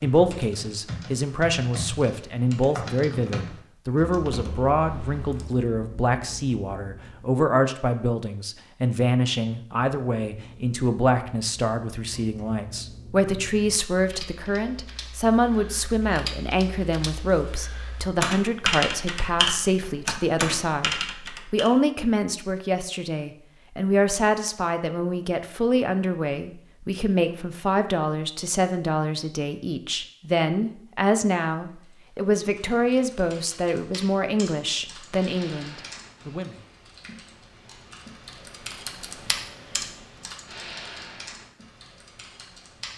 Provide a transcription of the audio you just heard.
In both cases, his impression was swift and in both very vivid. The river was a broad, wrinkled glitter of black sea water, overarched by buildings, and vanishing, either way, into a blackness starred with receding lights. Where the trees swerved to the current, someone would swim out and anchor them with ropes till the 100 carts had passed safely to the other side. We only commenced work yesterday, and we are satisfied that when we get fully underway, we can make from $5 to $7 a day each. Then, as now, it was Victoria's boast that it was more English than England. The women.